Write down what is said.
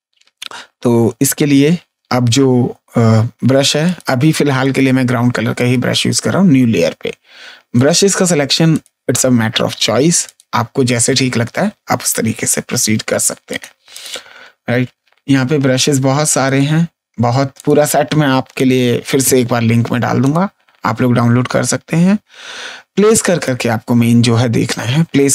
तो इसके लिए अब जो ब्रश है, अभी फिलहाल के लिए मैं ग्राउंड कलर का ही ब्रश यूज कर रहा हूँ न्यू लेयर पे। ब्रशेस का selection it's a matter of choice, आपको जैसे ठीक लगता है आप उस तरीके से प्रोसीड कर सकते हैं, राइट। यहाँ पे ब्रशेस बहुत सारे हैं, बहुत पूरा सेट मैं आपके लिए फिर से एक बार लिंक में डाल दूंगा, आप लोग डाउनलोड कर सकते हैं। प्लेस कर करके आपको मेन जो है देखना है, प्लेस